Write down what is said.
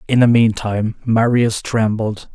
In the meantime, Marius trembled